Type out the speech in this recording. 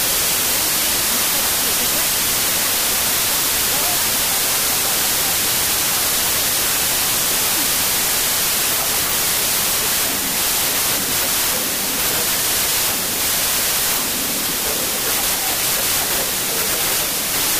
(no speech)